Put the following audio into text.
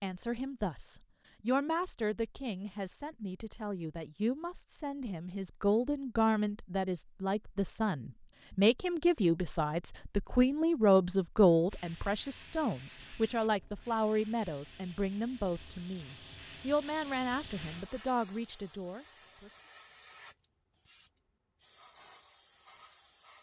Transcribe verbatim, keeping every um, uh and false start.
Answer him thus, Your master the king has sent me to tell you that you must send him his golden garment that is like the sun. Make him give you, besides, the queenly robes of gold and precious stones, which are like the flowery meadows, and bring them both to me. The old man ran after him, but the dog reached a door,